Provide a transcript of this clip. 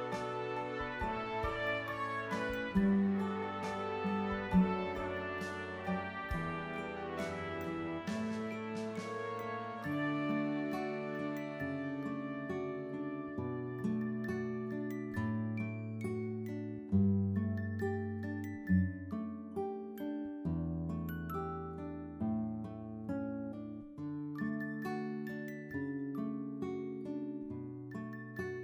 (no speech)